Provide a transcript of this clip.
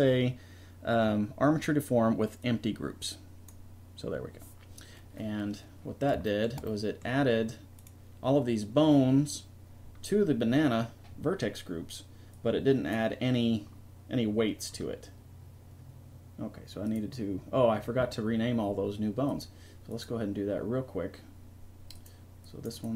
a armature deform with empty groups. So there we go. And what that did was it added all of these bones to the banana vertex groups, but it didn't add any weights to it. Okay, so I needed to, oh, I forgot to rename all those new bones. So let's go ahead and do that real quick. So this one